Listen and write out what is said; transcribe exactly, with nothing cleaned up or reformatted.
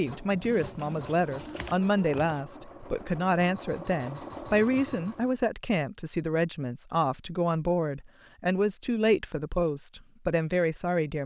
received my dearest mamma's letter on Monday last, but could not answer it then, by reason I was at camp to see the regiments off to go on board, and was too late for the post. But am very sorry, dear